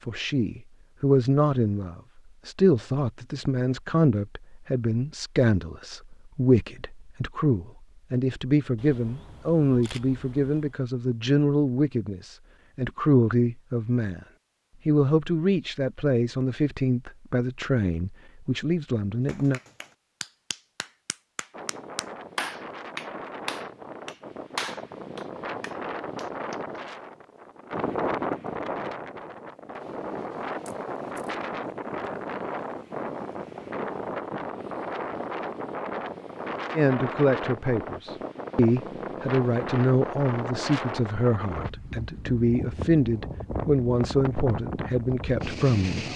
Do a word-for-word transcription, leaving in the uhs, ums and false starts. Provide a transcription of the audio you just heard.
for she, who was not in love, still thought that this man's conduct had been scandalous, wicked, and cruel, and if to be forgiven, only to be forgiven because of the general wickedness and cruelty of man. He will hope to reach that place on the fifteenth by the train, which leaves London at night. And to collect her papers. He had a right to know all the secrets of her heart, and to be offended when one so important had been kept from him.